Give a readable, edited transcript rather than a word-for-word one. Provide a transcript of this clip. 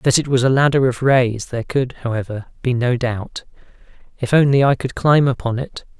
That it was a ladder of rays there could, however, be no doubt. If only I could climb upon it,